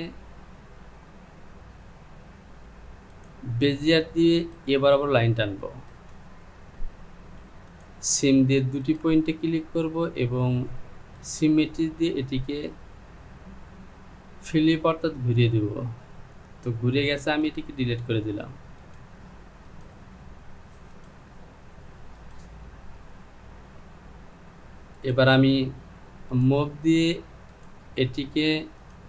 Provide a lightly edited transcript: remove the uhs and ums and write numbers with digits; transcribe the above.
Bezier দিয়ে এ বরাবর line টানবো, সিম দিয়ে দুটি পয়েন্টে ক্লিক করব এবং সিমেট্রি দিয়ে এটিকে ফিলিপ অর্থাৎ ঘুরিয়ে দেব। তো ঘুরে গেছে, আমি এটিকে ডিলিট করে দিলাম। এবার আমি মুভ দিয়ে এটিকে